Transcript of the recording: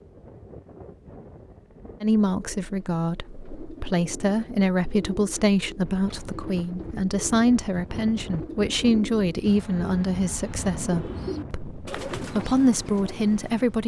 Many marks of regard placed her in a reputable station about the Queen and assigned her a pension, which she enjoyed even under his successor. Upon this broad hint, everybody